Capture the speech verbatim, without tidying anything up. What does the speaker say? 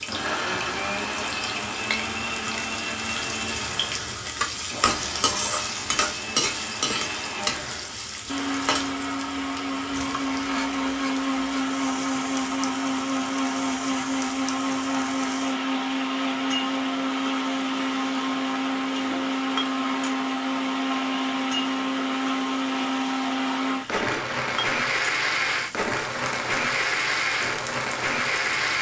(no speech)